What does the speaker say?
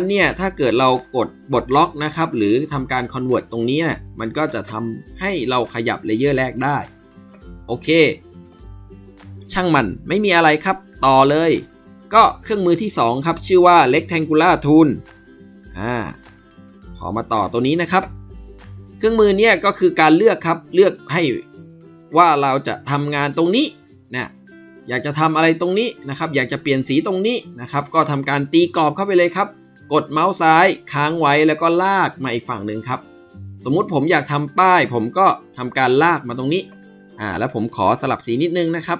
เนี่ยถ้าเกิดเรากดปลดล็อกนะครับหรือทำการ convert ตรงนี้มันก็จะทำให้เราขยับเลเยอร์แรกได้โอเคช่างมันไม่มีอะไรครับต่อเลยก็เครื่องมือที่2ครับชื่อว่า rectangular tool ขอมาต่อตัวนี้นะครับเครื่องมือเนี่ยก็คือการเลือกครับเลือกให้ว่าเราจะทำงานตรงนี้นะอยากจะทำอะไรตรงนี้นะครับอยากจะเปลี่ยนสีตรงนี้นะครับก็ทำการตีกรอบเข้าไปเลยครับกดเมาส์ซ้ายค้างไว้แล้วก็ลากมาอีกฝั่งหนึ่งครับสมมุติผมอยากทำป้ายผมก็ทำการลากมาตรงนี้แล้วผมขอสลับสีนิดนึงนะครับ